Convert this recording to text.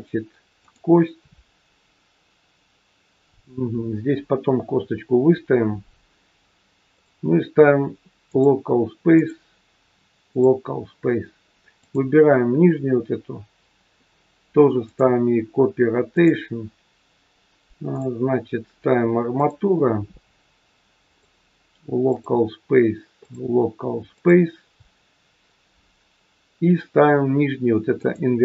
Значит, кость. Здесь потом косточку выставим. Ну и ставим local space. Local space. Выбираем нижнюю вот эту. Тоже ставим ей copy rotation. Значит, ставим арматура. Local space. Local space. И ставим нижний вот это